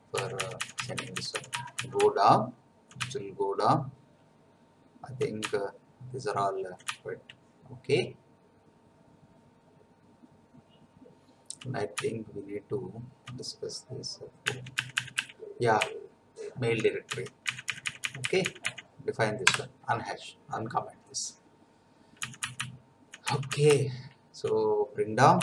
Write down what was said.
for sending this go down. It will go down. I think these are all quite okay. And I think we need to discuss this. Yeah, mail directory. Okay, define this one, unhash, uncomment this. Okay, so bring down.